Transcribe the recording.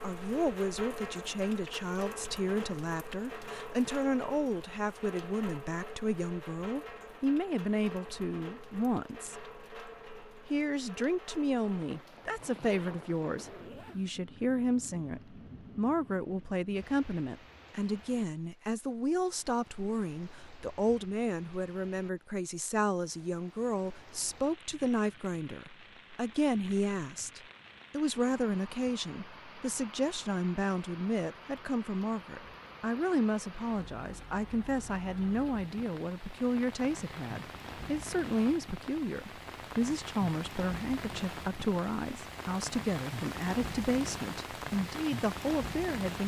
Are you a wizard that you chained a child's tear into laughter and turn an old, half-witted woman back to a young girl? He may have been able to once. Here's Drink to Me Only. That's a favorite of yours. You should hear him sing it. Margaret will play the accompaniment. And again, as the wheel stopped whirring, the old man who had remembered Crazy Sal as a young girl spoke to the knife grinder. Again he asked. It was rather an occasion. The suggestion, I'm bound to admit, had come from Margaret. I really must apologize. I confess I had no idea what a peculiar taste it had. It certainly is peculiar. Mrs. Chalmers put her handkerchief up to her eyes. House together from attic to basement. Indeed, the whole affair had been